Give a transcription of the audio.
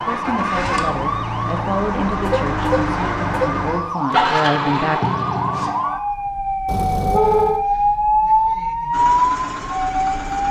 First on the second level, I followed into the church and sneaked into the old font where I had been baptized.